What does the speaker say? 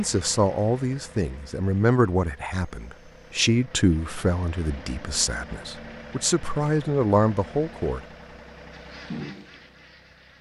Princess saw all these things and remembered what had happened. She, too, fell into the deepest sadness, which surprised and alarmed the whole court.